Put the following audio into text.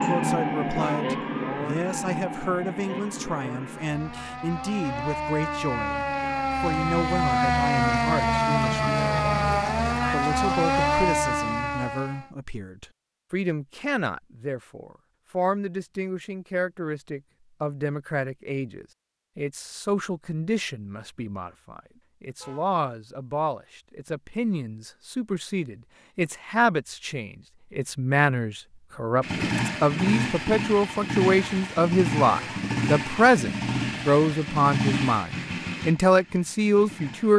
Mozart replied, "Yes, I have heard of England's triumph, and indeed with great joy, for you know well that I am an arch Englishman." The little book of criticism never appeared. Freedom cannot, therefore, form the distinguishing characteristic of democratic ages. Its social condition must be modified, its laws abolished, its opinions superseded, its habits changed, its manners corrupted. Of these perpetual fluctuations of his lot, the present grows upon his mind, until it conceals future